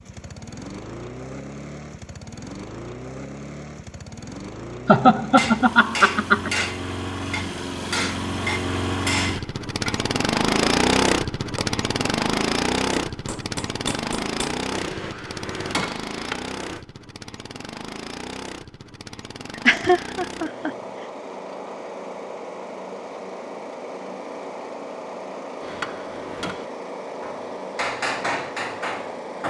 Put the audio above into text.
(no speech)